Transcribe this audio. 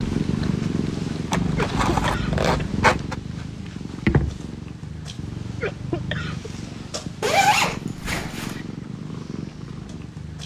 (no speech)